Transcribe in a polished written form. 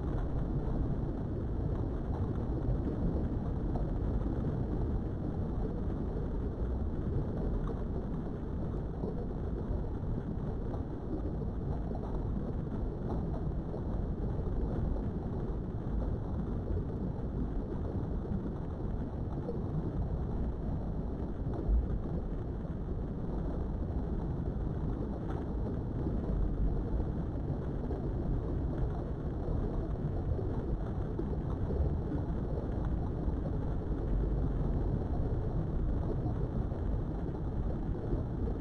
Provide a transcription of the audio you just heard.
(no speech)